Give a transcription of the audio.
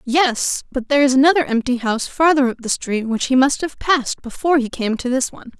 Yes, but there is another empty house farther up the street which he must have passed before he came to this one.